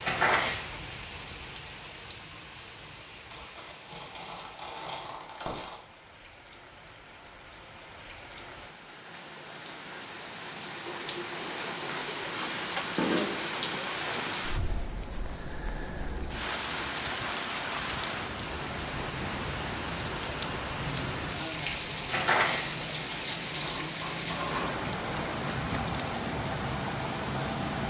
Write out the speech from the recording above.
(no speech)